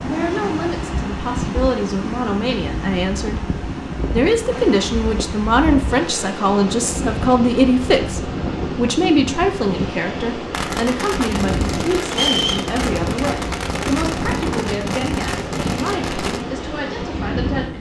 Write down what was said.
There are no limits to the possibilities of monomania, I answered. There is the condition which the modern French psychologists have called the idée fixe, which may be trifling in character and accompanied by complete sanity in every other way. The most practical way of getting at it, in my opinion, is to identify the